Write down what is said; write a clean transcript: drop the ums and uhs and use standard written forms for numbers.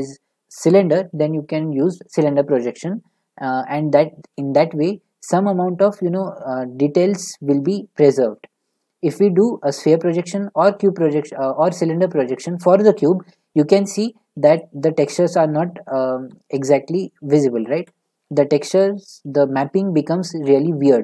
cylinder, then you can use cylinder projection, and that in that way some amount of details will be preserved. If we do a sphere projection or cube projection or cylinder projection for the cube, you can see that the textures are not exactly visible, right? The textures, the mapping becomes really weird.